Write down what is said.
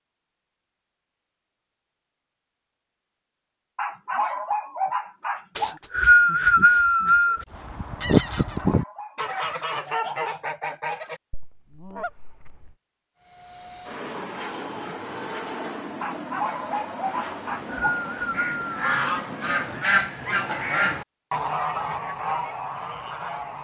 (no speech)